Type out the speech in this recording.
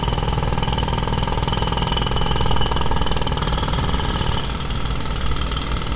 (no speech)